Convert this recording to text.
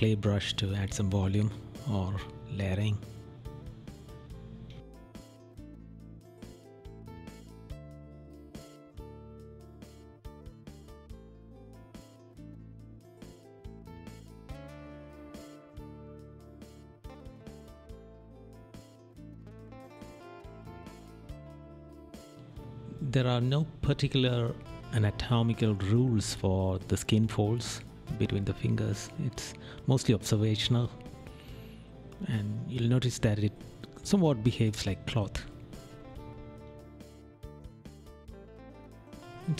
clay brush to add some volume or layering. There are no particular anatomical rules for the skin folds between the fingers. It's mostly observational, and you'll notice that it somewhat behaves like cloth.